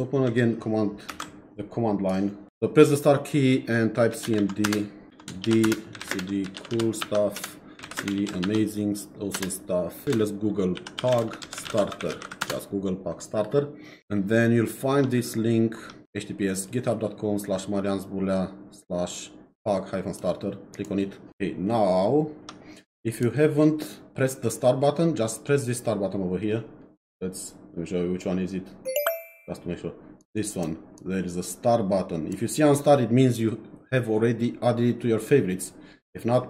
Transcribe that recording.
Open again the command line. So press the start key and type cmd cd cool stuff, cd amazing awesome stuff. Okay, let's Google Pug starter. Just Google Pug starter, and then you'll find this link, https github.com/marianzbulea/pug-starter. Click on it. Okay, now if you haven't pressed the start button, just press this start button over here. Let me show you which one is it, just to make sure. This one, there is a start button. If you see unstart, it means you have already added it to your favorites. If not,